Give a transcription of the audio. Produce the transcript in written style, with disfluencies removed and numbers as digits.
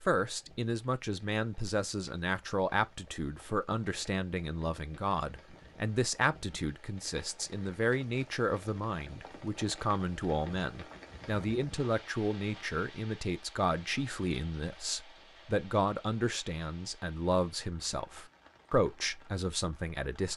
First, inasmuch as man possesses a natural aptitude for understanding and loving God, and this aptitude consists in the very nature of the mind, which is common to all men. Now the intellectual nature imitates God chiefly in this, that God understands and loves himself. Approach as of something at a distance.